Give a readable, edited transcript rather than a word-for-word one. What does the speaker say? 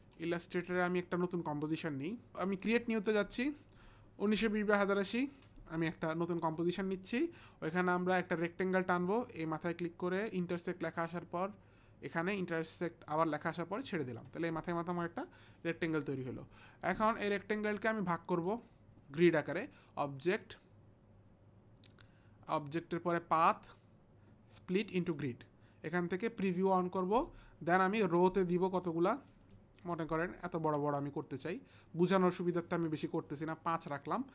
ইলাস্ট্রেটরে আমি একটা নতুন কম্পোজিশন নিই। আমি ক্রিয়েট নিউতে যাচ্ছি, 1920/1080 আমি একটা নতুন কম্পোজিশন নিচ্ছি। ওইখানে আমরা একটা রেক্টেঙ্গেল টানবো, এই মাথায় ক্লিক করে ইন্টারসেক্ট লেখা আসার পর এখানে ইন্টারসেক্ট আবার লেখা আসার পরে ছেড়ে দিলাম, তাহলে এই মাথায় আমার একটা রেক্টেঙ্গেল তৈরি হলো। এখন এই রেক্টেঙ্গেলকে আমি ভাগ করব গ্রিড আকারে। অবজেক্টের পরে পাথ, স্প্লিট ইন্টু গ্রিড, এখান থেকে প্রিভিউ অন করব। দেন আমি রোতে দিব কতগুলা, মনে করেন এত বড় বড় আমি করতে চাই, বোঝানোর সুবিধার্থে আমি বেশি করতেছি না, 5 রাখলাম।